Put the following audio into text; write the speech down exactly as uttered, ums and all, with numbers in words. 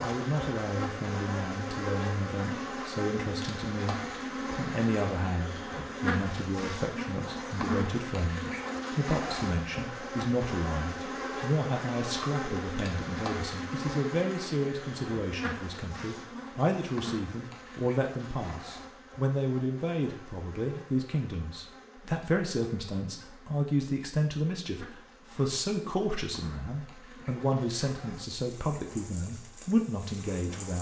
I would not allow a friendly man to learn an event so interesting to me. On any other hand, you are not of your affectionate and devoted friend. The box you mention is not arrived, nor have I a scrap of a pen to compose them. It is a very serious consideration for this country, either to receive them or let them pass, when they would invade, probably, these kingdoms. That very circumstance argues the extent of the mischief, for so cautious a man, and one whose sentiments are so publicly known, would not engage without